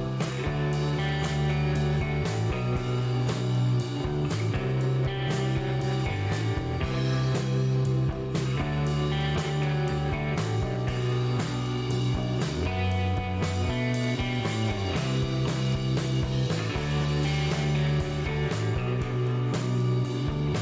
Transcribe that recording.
(no speech)